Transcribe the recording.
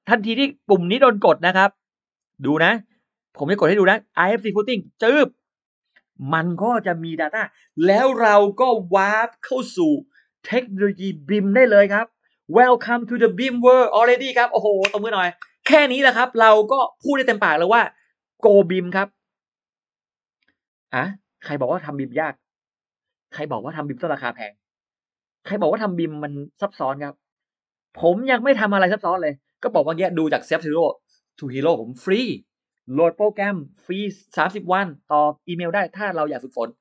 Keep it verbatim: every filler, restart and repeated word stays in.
ทันทีที่ปุ่มนี้โดนกดนะครับดูนะผมจะกดให้ดูนะ ไอ เอฟ ซี Footing จืบมันก็จะมี Data แล้วเราก็วาร์ปเข้าสู่เทคโนโลยี บี ไอ เอ็ม ได้เลยครับ Welcome to the บี ไอ เอ็ม World already ครับโอ้โหตบมือหน่อยแค่นี้แหละครับเราก็พูดได้เต็มปากเลยว่า Go บี ไอ เอ็ม ครับอ่ะใครบอกว่าทำ บี ไอ เอ็ม ยากใครบอกว่าทำ บี ไอ เอ็ม ต้องราคาแพงใครบอกว่าทำ บี ไอ เอ็ม มันซับซ้อนครับผมยังไม่ทำอะไรซับซ้อนเลยก็บอกว่าเนี้ยดูจาก Self Hero to Hero ผมฟรีโหลดโปรแกรมฟรีสามสิบวันต่ออีเมลได้ถ้าเราอยากฝึกฝน